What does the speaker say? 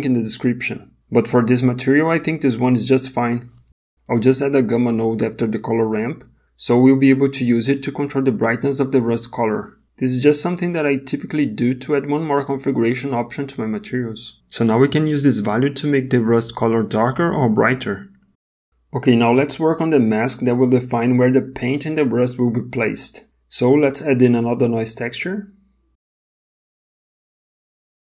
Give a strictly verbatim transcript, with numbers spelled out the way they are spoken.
in the description. But for this material, I think this one is just fine. I'll just add a gamma node after the color ramp, so we'll be able to use it to control the brightness of the rust color. This is just something that I typically do to add one more configuration option to my materials. So now we can use this value to make the rust color darker or brighter. Okay, now let's work on the mask that will define where the paint and the rust will be placed. So let's add in another noise texture.